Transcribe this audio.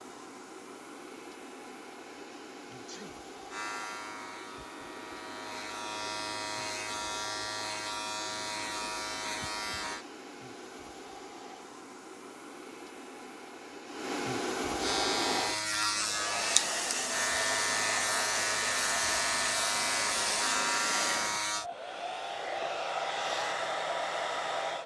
(no speech)